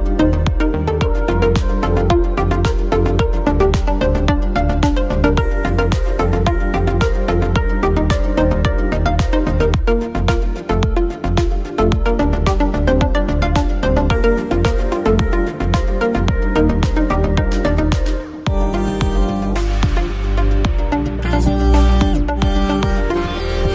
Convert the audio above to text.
(no speech)